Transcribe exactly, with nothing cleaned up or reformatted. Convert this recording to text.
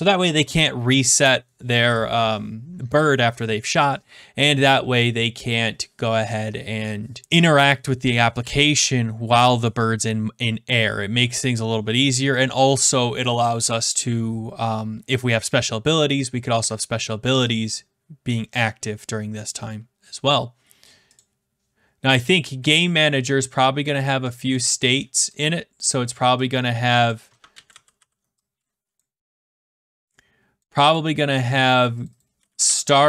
So that way they can't reset their um, bird after they've shot, and that way they can't go ahead and interact with the application while the bird's in, in air. It makes things a little bit easier, and also it allows us to, um, if we have special abilities, we could also have special abilities being active during this time as well. Now, I think Game Manager is probably going to have a few states in it, so it's probably going to have Probably going to have start